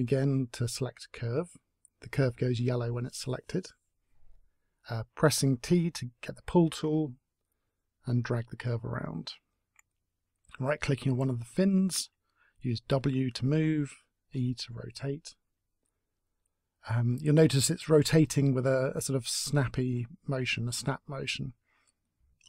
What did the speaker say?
Again, to select a curve. The curve goes yellow when it's selected. Pressing T to get the pull tool and drag the curve around. Right-clicking on one of the fins, use W to move, E to rotate. You'll notice it's rotating with a sort of snappy motion, a snap motion.